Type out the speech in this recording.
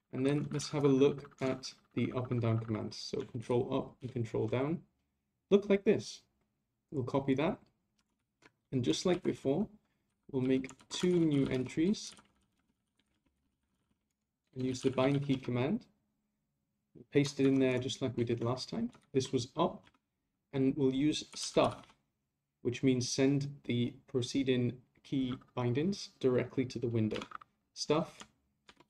And then let's have a look at the up and down commands. So Control up and Control down look like this. We'll copy that. And just like before, we'll make 2 new entries and use the bind key command. We'll paste it in there just like we did last time. This was up, and we'll use stuff, which means send the proceeding key bindings directly to the window. Stuff